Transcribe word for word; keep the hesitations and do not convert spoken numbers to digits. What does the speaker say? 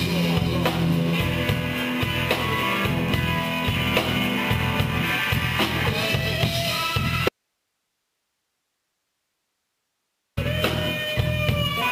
(no speech)